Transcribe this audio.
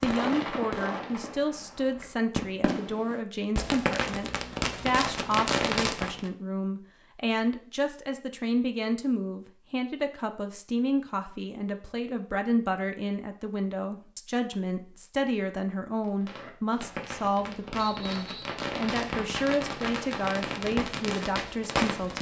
The young porter, who still stood sentry at the door of Jane's compartment, dashed off to the refreshment room, and, just as the train began to move, handed a cup of steaming coffee and a plate of bread and butter in at the window. Judgment, steadier than her own, must solve the problem, and that her surest way to Garth lay through the doctor's consulting